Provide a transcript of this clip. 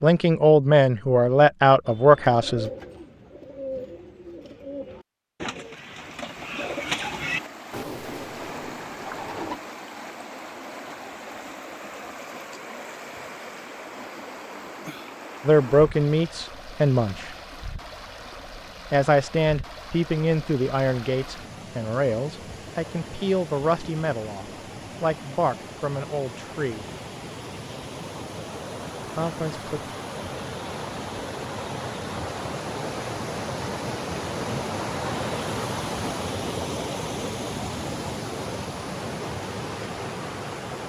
blinking old men who are let out of workhouses. Their broken meats and munch. As I stand peeping in through the iron gates and rails, I can peel the rusty metal off, like bark from an old tree. Conference put